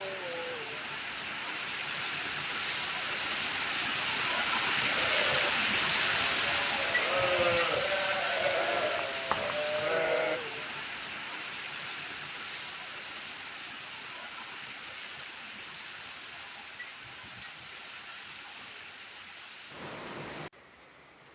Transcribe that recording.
(no speech)